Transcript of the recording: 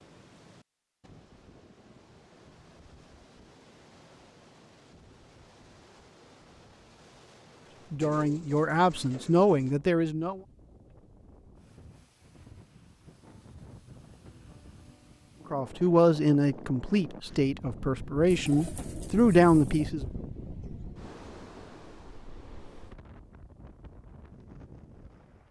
during your absence, knowing that there is no Croft, who was in a complete state of perspiration, threw down the pieces